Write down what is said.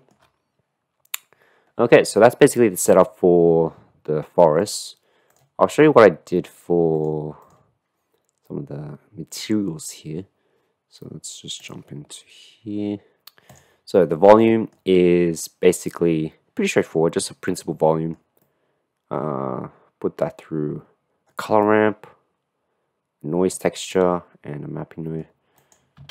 Okay, so that's basically the setup for the forest. I'll show you what I did for some of the materials here. So let's just jump into here. So the volume is basically pretty straightforward, just a principal volume. Put that through a color ramp, noise texture, and a mapping node.